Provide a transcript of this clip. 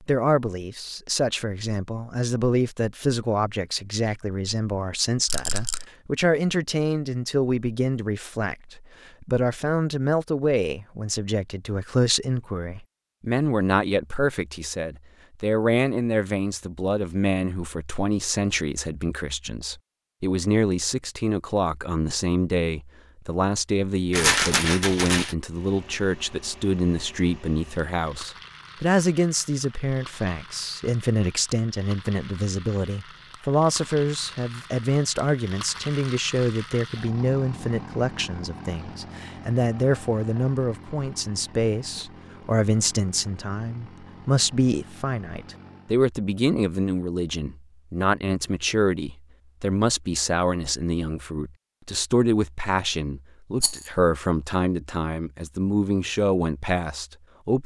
There are beliefs, such for example, as the belief that physical objects exactly resemble our sense data, which are entertained until we begin to reflect, but are found to melt away when subjected to a close inquiry. Men were not yet perfect, he said. There ran in their veins the blood of men who for 20 centuries had been Christians. It was nearly 16 o'clock on the same day, the last day of the year, that Mabel went into the little church that stood in the street beneath her house. But as against these apparent facts, infinite extent and infinite divisibility, philosophers have advanced arguments tending to show that there could be no infinite collections of things, and that therefore the number of points in space, or of instants in time, must be finite. They were at the beginning of the new religion, not in its maturity. There must be sourness in the young fruit. Distorted with passion, looked at her from time to time as the moving show went past,